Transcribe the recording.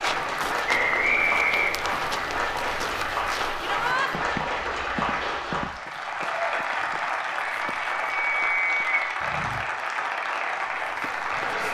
(no speech)